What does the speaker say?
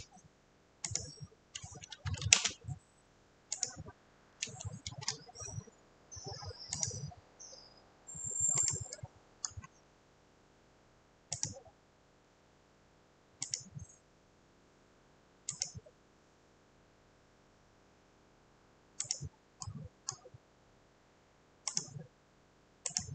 (no speech)